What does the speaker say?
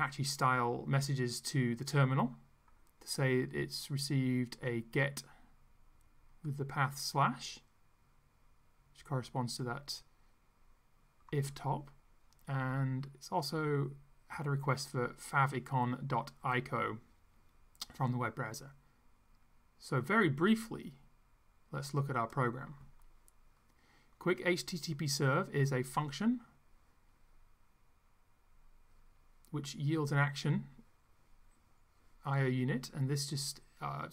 Apache style messages to the terminal to say it's received a get with the path /, which corresponds to that if top, and it's also had a request for favicon.ico from the web browser. So very briefly, let's look at our program. Quick HTTP serve is a function which yields an action IO unit, and this just